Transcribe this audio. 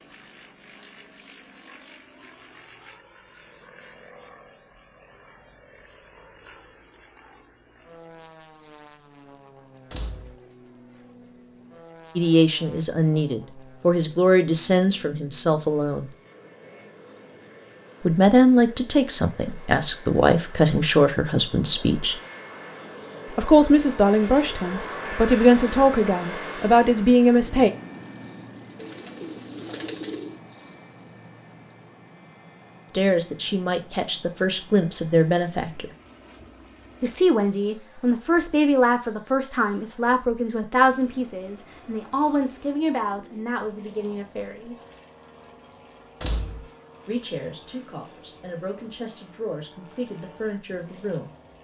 Mediation is unneeded, for his glory descends from himself alone. "Would Madame like to take something?" asked the wife, cutting short her husband's speech. Of course Mrs. Darling brushed him, but he began to talk again, about its being a mistake. Stares that she might catch the first glimpse of their benefactor. "You see, Wendy, when the first baby laughed for the first time, its laugh broke into 1,000 pieces, and they all went skipping about, and that was the beginning of fairies." 3 chairs, 2 coffers, and a broken chest of drawers completed the furniture of the room,